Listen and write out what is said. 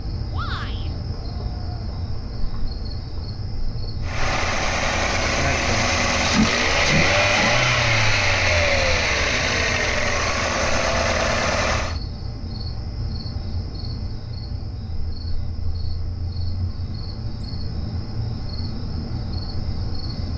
Why?